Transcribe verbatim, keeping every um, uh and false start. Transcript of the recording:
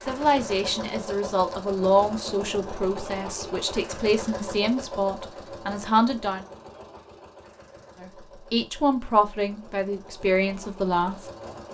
Civilization is the result of a long social process which takes place in the same spot and is handed down, each one profiting by the experience of the last.